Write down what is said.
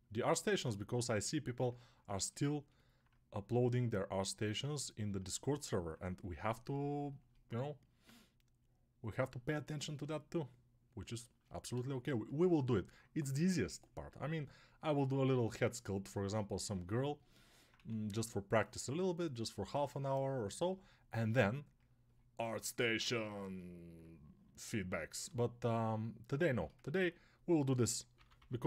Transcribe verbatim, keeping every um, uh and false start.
the ArtStations, because I see people are still uploading their ArtStations in the Discord server, and we have to, you know, we have to pay attention to that too, which is absolutely okay. We, we will do it. It's the easiest part. I mean, I will do a little head sculpt, for example, some girl, mm, just for practice a little bit, just for half an hour or so, and then ArtStation feedbacks. But um, today, no. Today, we will do this